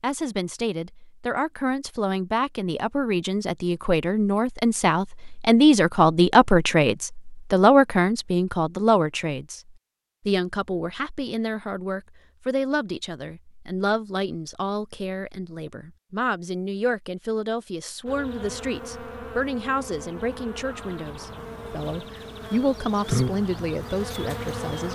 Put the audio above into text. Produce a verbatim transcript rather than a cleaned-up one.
As has been stated, there are currents flowing back in the upper regions at the equator north and south, and these are called the upper trades, the lower currents being called the lower trades. The young couple were happy in their hard work, for they loved each other, and love lightens all care and labor. Mobs in New York and Philadelphia swarmed the streets, burning houses and breaking church windows. Fellow, you will come off splendidly at those two exercises.